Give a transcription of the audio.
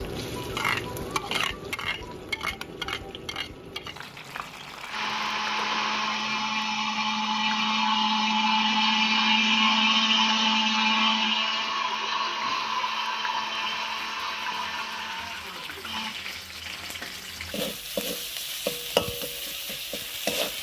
(no speech)